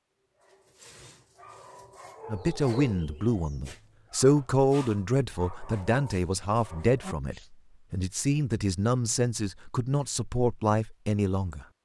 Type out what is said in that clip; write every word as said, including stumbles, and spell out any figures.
A bitter wind blew on them, so cold and dreadful that Dante was half dead from it, and it seemed that his numb senses could not support life any longer.